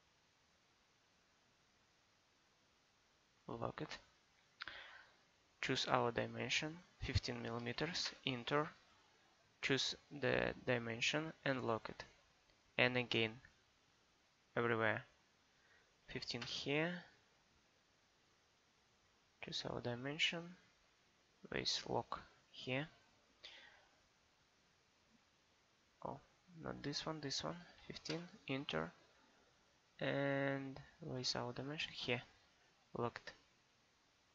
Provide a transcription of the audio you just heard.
Lock it. Choose our dimension, 15 mm, enter, choose the dimension and lock it. And again, everywhere. 15 here, choose our dimension, with lock here. Oh, not this one, 15, enter, and with our dimension here, locked.